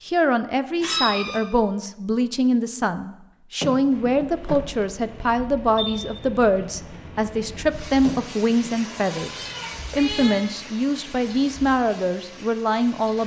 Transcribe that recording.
Here on every side are bones bleaching in the sun, showing where the poachers had piled the bodies of the birds as they stripped them of wings and feathers. Implements used by these marauders were lying all about.